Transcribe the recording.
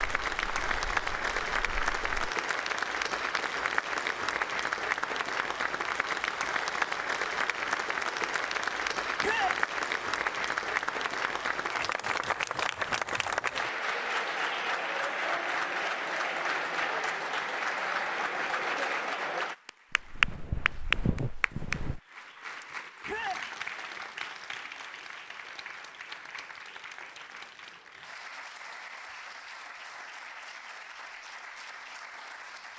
(no speech)